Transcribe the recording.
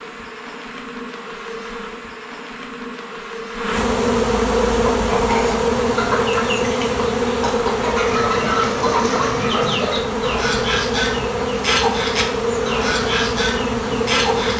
(no speech)